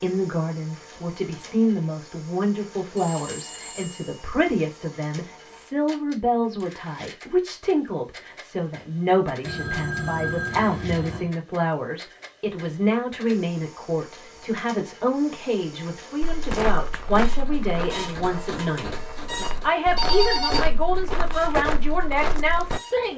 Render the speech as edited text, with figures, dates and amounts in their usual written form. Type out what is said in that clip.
In the garden were to be seen the most wonderful flowers, and to the prettiest of them silver bells were tied, which tinkled, so that nobody should pass by without noticing the flowers. It was now to remain at court, to have its own cage with freedom to go out twice every day and once at night. "I have even hung my golden slipper around your neck, now sing!"